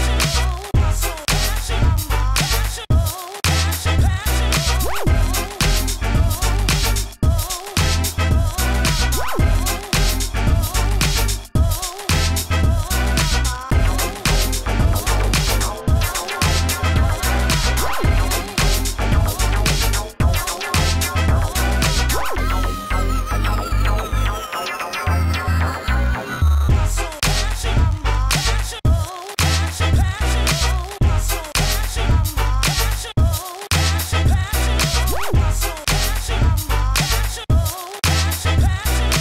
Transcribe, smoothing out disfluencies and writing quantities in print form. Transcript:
(no speech)